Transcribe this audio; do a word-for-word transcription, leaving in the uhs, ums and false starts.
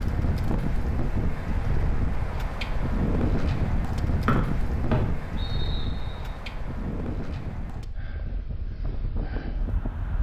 (no speech)